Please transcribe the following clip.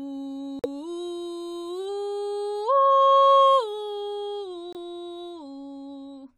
(no speech)